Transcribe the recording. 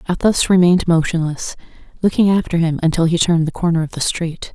Athos remained motionless, looking after him until he turned the corner of the street.